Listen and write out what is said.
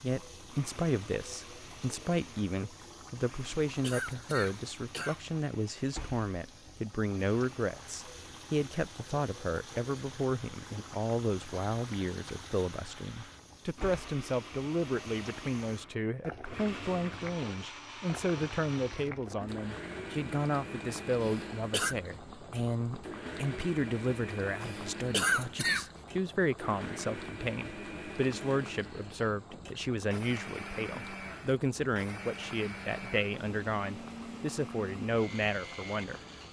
Yet, in spite of this, in spite even of the persuasion that to her this reflection that was his torment could bring no regrets, he had kept the thought of her ever before him in all those wild years of filibustering. To thrust himself deliberately between those two at point-blank range, and so to turn the tables on them. She had gone off with this fellow Levasseur, and Peter delivered her out of his dirty clutches. She was very calm and self-contained, but his lordship observed that she was unusually pale, though considering what she had that day undergone, this afforded no matter for wonder.